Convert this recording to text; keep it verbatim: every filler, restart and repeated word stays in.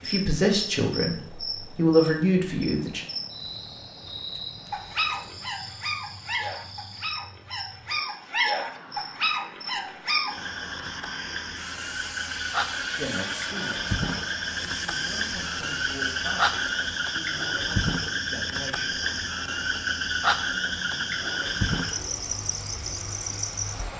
If you possess children, he will have renewed for you the ch Yeah, let's see.